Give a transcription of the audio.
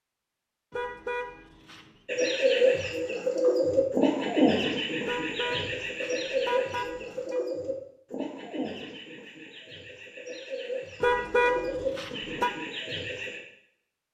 (no speech)